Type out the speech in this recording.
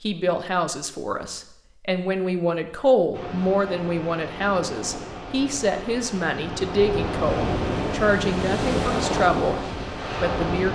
he built houses for us. And when we wanted coal more than we wanted houses, he set his money to digging coal, charging nothing for his trouble but the mere